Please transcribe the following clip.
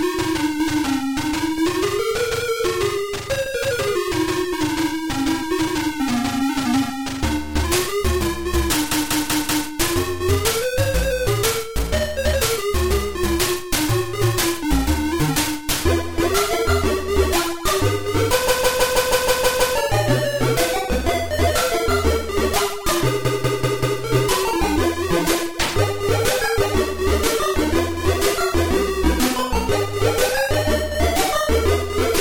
(no speech)